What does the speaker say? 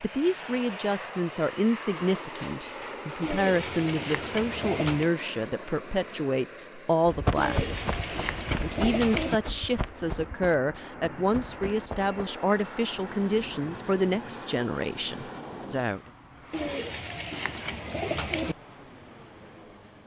But these readjustments are insignificant in comparison with the social inertia that perpetuates all the classes. And even such shifts as occur at once reestablish artificial conditions for the next generation. Doubt.